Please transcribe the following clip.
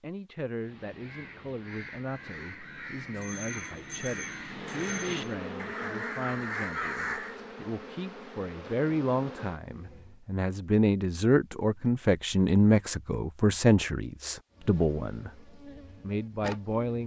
Any Cheddar that isn't colored with annatto is known as white Cheddar. Green Bay brand is a fine example. It will keep for a very long time and has been a dessert or confection in Mexico for centuries. Vegetable one, made by boiling